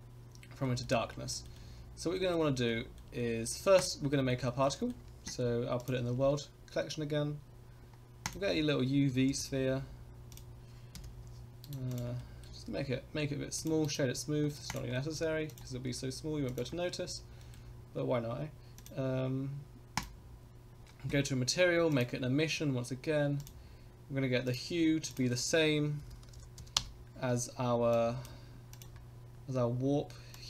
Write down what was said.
from into darkness. So what we're going to want to do is first we're going to make our particle. So I'll put it in the world collection again. We'll get a little UV sphere. Just make it a bit small, shade it smooth. It's not really necessary because it'll be so small you won't be able to notice. But why not? Go to a material, make it an emission once again. We're going to get the hue to be the same as our warp